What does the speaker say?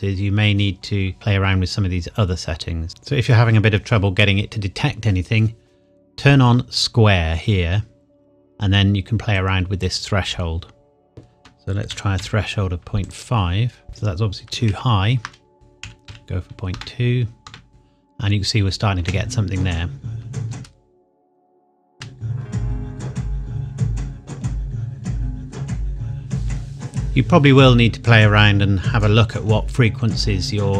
You may need to play around with some of these other settings. So if you're having a bit of trouble getting it to detect anything, turn on square here, and then you can play around with this threshold. So let's try a threshold of 0.5. So that's obviously too high. Go for 0.2, and you can see we're starting to get something there. You probably will need to play around and have a look at what frequencies your